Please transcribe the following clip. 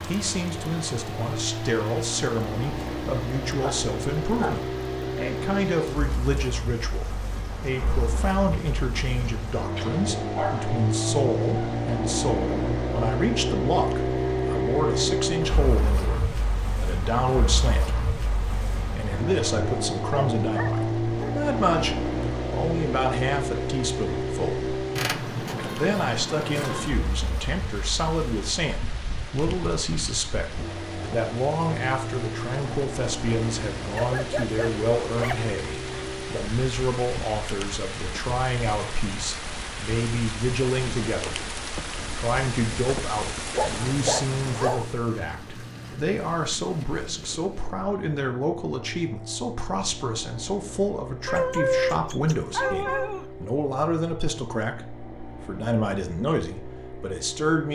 He seems to insist upon a sterile ceremony of mutual self-improvement, a kind of religious ritual, a profound interchange of doctrines between soul and soul. When I reached the block, I bored a 6-inch hole into it at a downward slant, and in this I put some crumbs of dynamite. Not much, only about half a teaspoon full. And then I stuck in the fuse and tamped her solid with sand. Little does he suspect that long after the tranquil thespians had gone to their well-earned hay, the miserable authors of the trying out piece may be vigiling together, trying to dope out a new scene for the third act. They are so brisk, so proud in their local achievements, so prosperous and so full of attractive shop windows. No louder than a pistol crack, for dynamite isn't noisy, but it stirred me